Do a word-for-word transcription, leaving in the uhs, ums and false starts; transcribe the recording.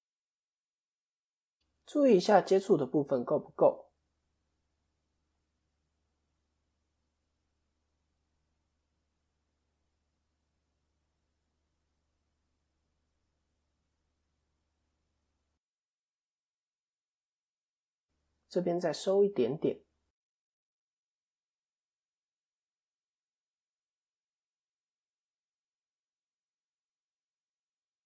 注意一下接触的部分够不够。这边再收一点点。